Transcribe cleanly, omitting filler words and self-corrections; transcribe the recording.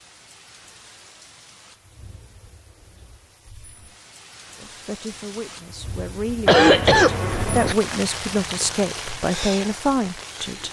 But if a witness were really wanted, that witness could not escape by paying a fine.